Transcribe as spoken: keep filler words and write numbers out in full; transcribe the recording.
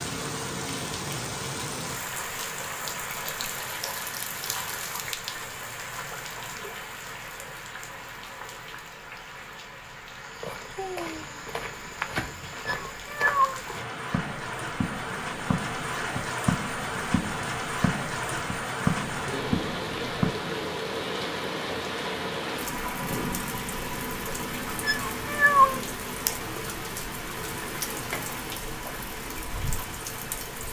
(no speech)